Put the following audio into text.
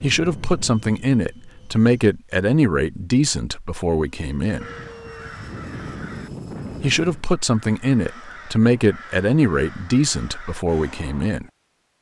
He should have put something in it to make it, at any rate, decent before we came in. He should have put something in it to make it, at any rate, decent before we came in.